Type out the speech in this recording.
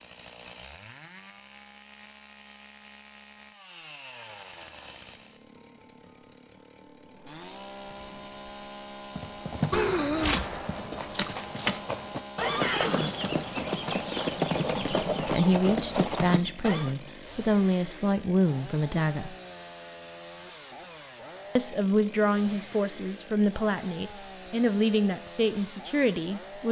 He reached a Spanish prison with only a slight wound from a dagger. Of withdrawing his forces from the Palatinate and of leaving that state in security